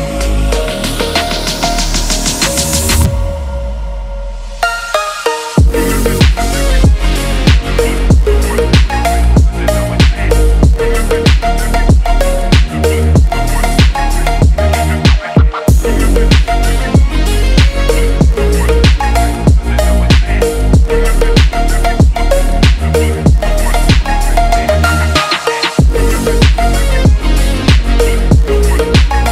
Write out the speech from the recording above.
(no speech)